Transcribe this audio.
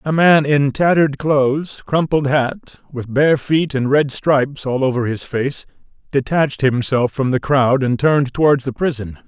A man in tattered clothes, crumpled hat, with bare feet and red stripes all over his face, detached himself from the crowd and turned towards the prison.